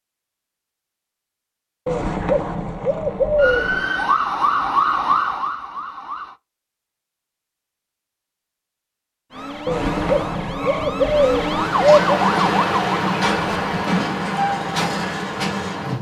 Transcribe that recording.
(no speech)